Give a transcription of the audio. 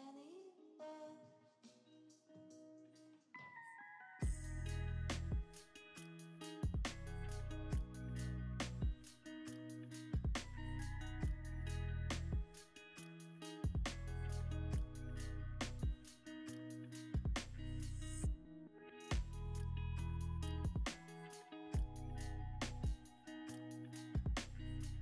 (no speech)